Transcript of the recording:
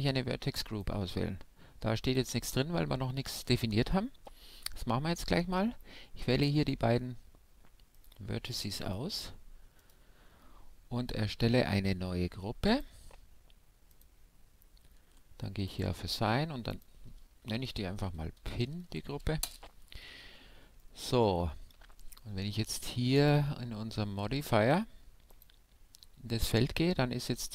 hier eine Vertex Group auswählen. Da steht jetzt nichts drin, weil wir noch nichts definiert haben. Das machen wir jetzt gleich mal. Ich wähle hier die beiden Vertices aus und erstelle eine neue Gruppe. Dann gehe ich hier auf Assign und dann nenne ich die einfach mal Pin, die Gruppe. So, und wenn ich jetzt hier in unserem Modifier in das Feld gehe, dann ist jetzt